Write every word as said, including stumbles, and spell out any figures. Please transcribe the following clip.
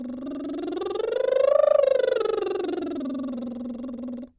(no speech)